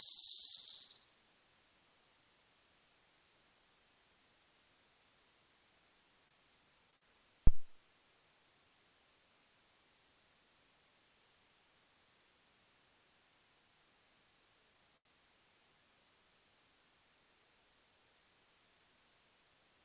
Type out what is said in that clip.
(no speech)